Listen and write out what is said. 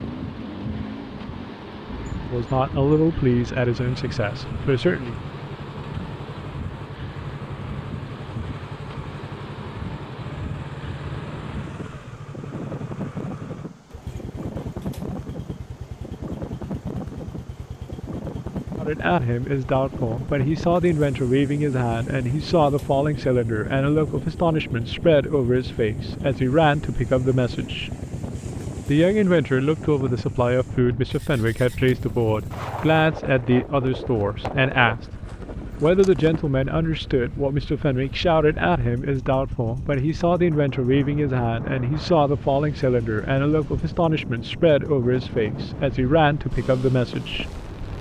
was not a little pleased at his own success, but certainly at him is doubtful, but he saw the inventor waving his hand, and he saw the falling cylinder, and a look of astonishment spread over his face as he ran to pick up the message. The young inventor looked over the supply of food Mr. Fenwick had placed aboard, glanced at the other stores, and asked. Whether the gentleman understood what Mr. Fenwick shouted at him is doubtful, but he saw the inventor waving his hand, and he saw the falling cylinder, and a look of astonishment spread over his face as he ran to pick up the message.